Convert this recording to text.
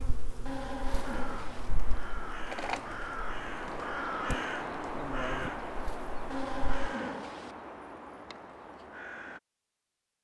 (no speech)